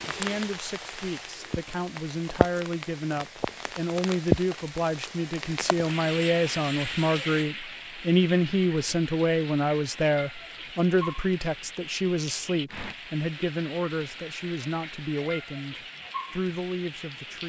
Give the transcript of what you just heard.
At the end of 6 weeks, the Count was entirely given up, and only the Duke obliged me to conceal my liaison with Marguerite, and even he was sent away when I was there, under the pretext that she was asleep, and had given orders that she was not to be awakened. Through the leaves of the tree